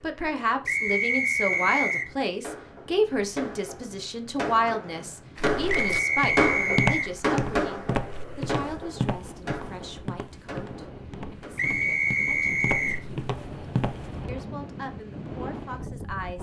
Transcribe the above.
But perhaps living in so wild a place gave her some disposition to wildness, even in spite of her religious upbringing. The child was dressed in a fresh white coat, and Cassandra had mentioned it. Tears welled up in the poor fox's eyes